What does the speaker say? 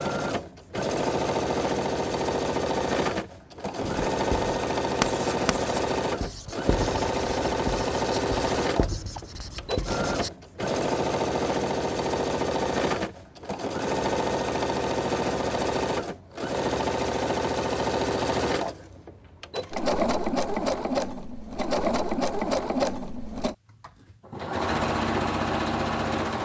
(no speech)